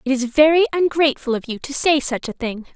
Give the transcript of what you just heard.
It is very ungrateful of you to say such a thing.